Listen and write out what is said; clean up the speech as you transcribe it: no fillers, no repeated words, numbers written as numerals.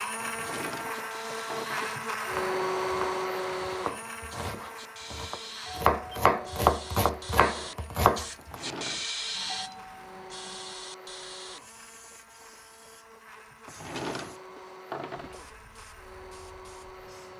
(no speech)